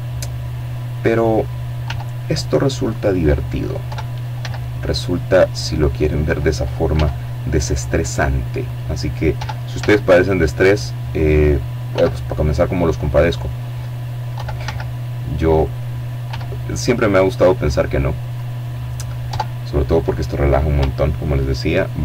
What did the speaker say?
Pero esto resulta divertido. Resulta, si lo quieren ver de esa forma, desestresante. Así que si ustedes padecen de estrés, pues para comenzar, como los compadezco. Yo siempre me ha gustado pensar que no, sobre todo porque esto relaja un montón, como les decía.